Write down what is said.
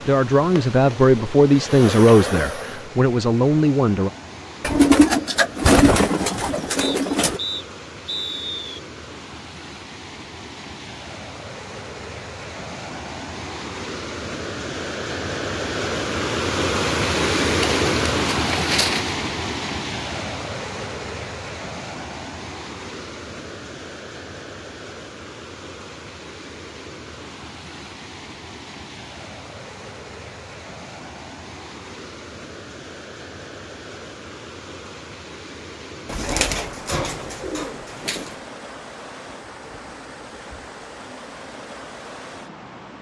There are drawings of Avebury before these things arose there, when it was a lonely wonder.